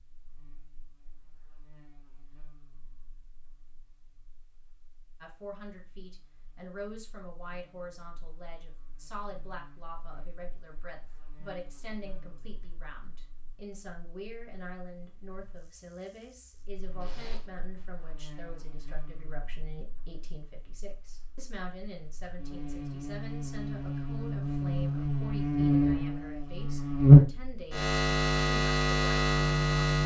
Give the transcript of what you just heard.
About 400 feet and rose from a wide horizontal ledge of solid black lava of irregular breadth, but extending completely round. In Sanguir, an island north of Celebes, is a volcanic mountain from which there was a destructive eruption in 1856. This mountain, in 1767, sent up a cone of flame of 40 feet in diameter at base, and for 10 days